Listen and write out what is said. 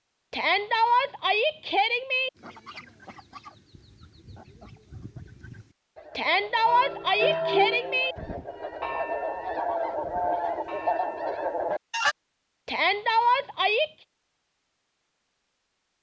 $10? Are you kidding me? $10? Are you kidding me? $10? Are you